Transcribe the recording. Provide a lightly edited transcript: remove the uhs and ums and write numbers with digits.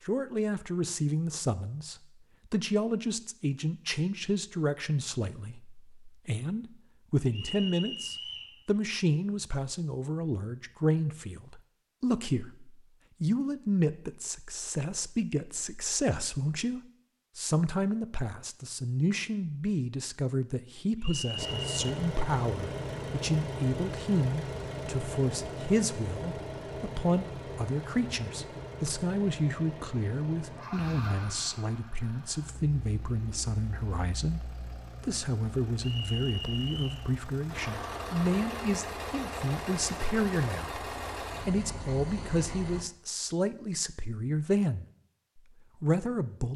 Shortly after receiving the summons, the geologist's agent changed his direction slightly, and, within 10 minutes, the machine was passing over a large grain field. Look here. You'll admit that success begets success, won't you? Sometime in the past, the Sanusian bee discovered that he possessed a certain power which enabled him to force his will upon other creatures. The sky was usually clear, with now and then a slight appearance of thin vapor in the southern horizon. This, however, was invariably of brief duration. Man is infinitely superior now, and it's all because he was slightly superior then. Rather a bold